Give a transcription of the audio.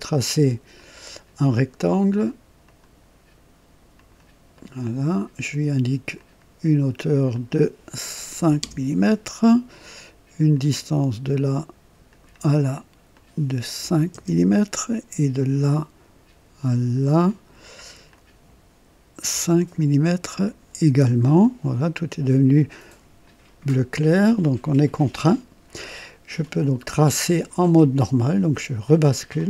tracer un rectangle. Voilà, je lui indique une hauteur de 5 mm, une distance de là à là de 5 mm et de là à là 5 mm également. Voilà, tout est devenu bleu clair, donc on est contraint. Je peux donc tracer en mode normal, donc je rebascule.